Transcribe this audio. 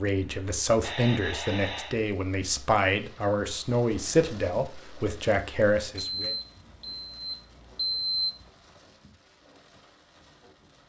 rage of the Southbenders the next day when they spied our snowy citadel with Jack Harris's wit.